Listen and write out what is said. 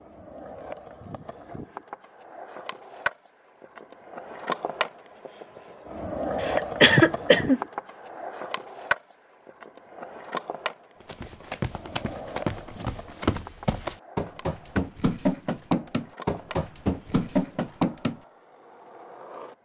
(no speech)